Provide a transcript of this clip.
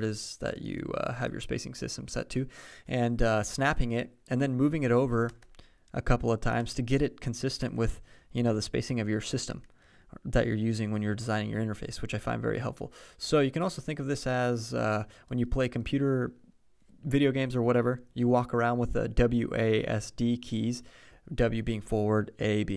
is that you have your spacing system set to, and snapping it and then moving it over a couple of times to get it consistent with, you know, the spacing of your system that you're using when you're designing your interface, which I find very helpful. So you can also think of this as when you play computer video games or whatever, you walk around with the WASD keys, W being forward, A being